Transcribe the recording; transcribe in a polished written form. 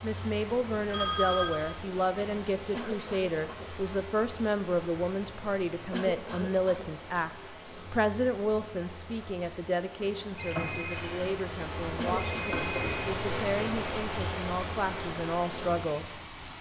Miss Mabel Vernon of Delaware, beloved and gifted crusader, was the first member of the Woman's Party to commit a militant act. President Wilson, speaking at the dedication services of the Labor Temple in Washington, was declaring his interest in all classes and all struggles.